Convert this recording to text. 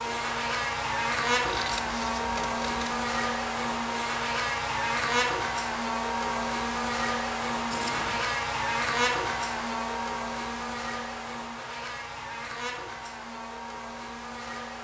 (no speech)